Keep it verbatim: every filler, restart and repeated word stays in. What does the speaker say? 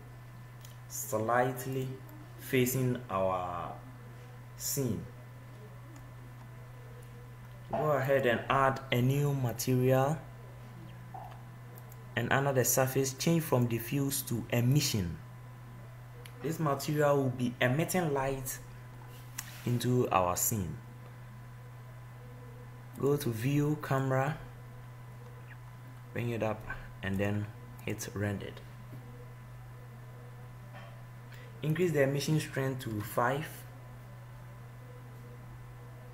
slightly facing our scene. Go ahead and add a new material, and under the surface change from diffuse to emission. This material will be emitting light into our scene. Go to view camera, bring it up, and then hit rendered. Increase the emission strength to five.